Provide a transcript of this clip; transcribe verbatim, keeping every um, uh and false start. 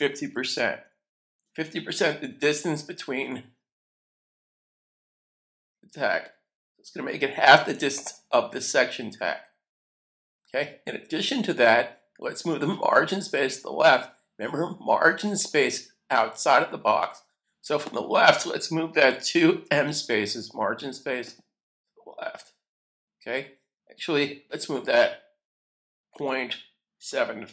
fifty percent. fifty percent the distance between the tack. It's going to make it half the distance of the section tack. Okay. In addition to that, let's move the margin space to the left. Remember, margin space outside of the box. So from the left, let's move that two M spaces, margin space to the left. Okay. Actually, let's move that zero point seven